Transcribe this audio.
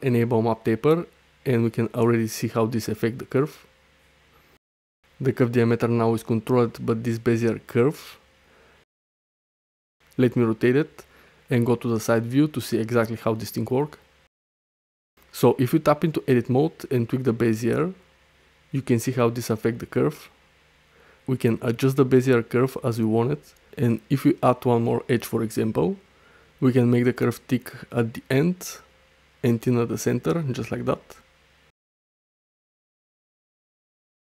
enable map taper, and we can already see how this affects the curve. The curve diameter now is controlled by this Bezier curve. Let me rotate it and go to the side view to see exactly how this thing works. So if you tap into edit mode and tweak the Bezier, you can see how this affects the curve. We can adjust the Bezier curve as we want it, and if we add one more edge, for example, we can make the curve thick at the end and thin at the center, just like that.